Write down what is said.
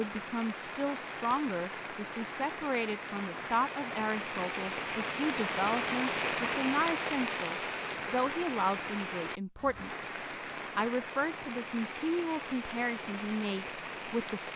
would become still stronger if we separated from the thought of Aristotle a few developments which are not essential, though he allowed them great importance. I refer to the continual comparison he makes with the